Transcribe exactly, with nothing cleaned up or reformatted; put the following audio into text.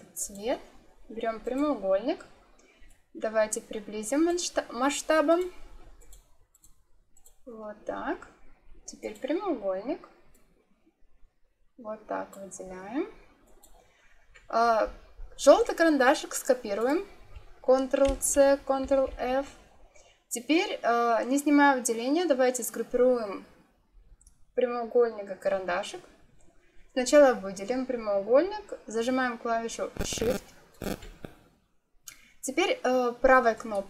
цвет. Берем прямоугольник. Давайте приблизим масштабом. Вот так. Теперь прямоугольник. Вот так выделяем. Желтый карандашик скопируем. контрол-С, контрол-Ф. Теперь, не снимая выделение, давайте сгруппируем прямоугольник и карандашик. Сначала выделим прямоугольник, зажимаем клавишу Shift. Теперь правой кнопкой